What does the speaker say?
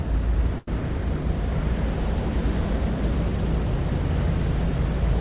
(no speech)